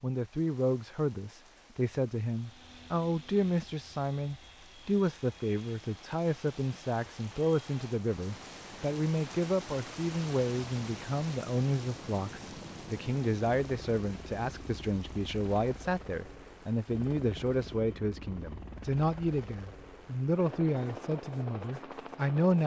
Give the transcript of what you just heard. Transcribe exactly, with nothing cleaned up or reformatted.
When the three rogues heard this, they said to him, "Oh, dear Mistress Simon, do us the favour to tie us up in sacks and throw us into the river, that we may give up our thieving ways and become the owners of flocks." The king desired the servant to ask the strange creature why it sat there, and if it knew the shortest way to his kingdom. "Do not eat again." And Little Three eyes said to the mother, "I know now.